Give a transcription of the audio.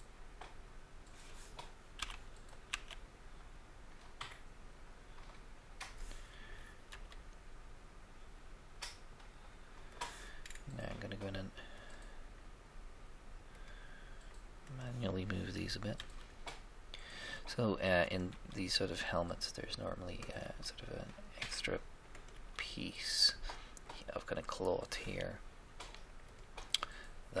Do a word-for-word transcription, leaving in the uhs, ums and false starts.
Now I'm going to go in and manually move these a bit. So uh, in these sort of helmets there's normally uh, sort of an extra piece of kind of cloth here